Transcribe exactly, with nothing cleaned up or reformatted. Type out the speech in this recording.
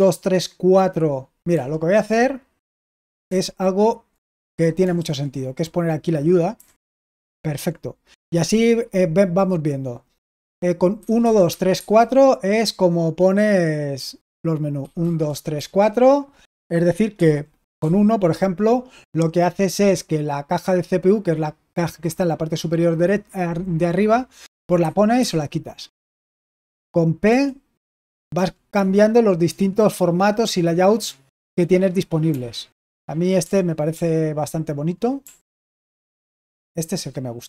dos, tres, cuatro. Mira, lo que voy a hacer es algo que tiene mucho sentido, que es poner aquí la ayuda. Perfecto. Y así eh, vamos viendo. Eh, con uno, dos, tres, cuatro es como pones los menús. uno, dos, tres, cuatro. Es decir que con uno, por ejemplo, lo que haces es que la caja de C P U, que es la caja que está en la parte superior de, de arriba, pues la pones o la quitas. Con P vas cambiando los distintos formatos y layouts que tienes disponibles. A mí este me parece bastante bonito. Este es el que me gusta.